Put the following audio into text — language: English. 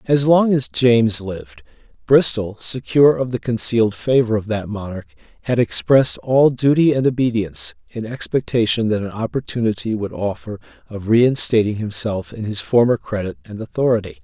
As long as James lived, Bristol, secure of the concealed favor of that monarch, had expressed all duty and obedience in expectation that an opportunity would offer of reinstating himself in his former credit and authority.